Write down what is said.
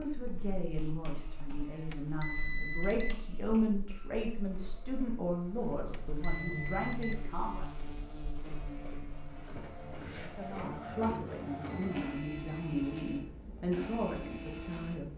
Were gay and moist when days and nights. The great yeoman, tradesman, student, or lord was the one who drank a comrade. They are fluttering and blooming in the downy wind, and soaring into the sky of